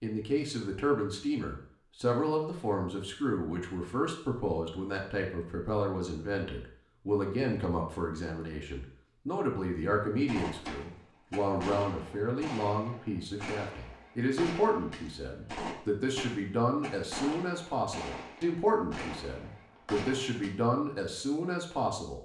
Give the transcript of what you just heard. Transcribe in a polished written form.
In the case of the turbine steamer, several of the forms of screw which were first proposed when that type of propeller was invented will again come up for examination, notably the Archimedean screw, wound round a fairly long piece of shafting. It is important, he said, that this should be done as soon as possible. It's important, he said, that this should be done as soon as possible.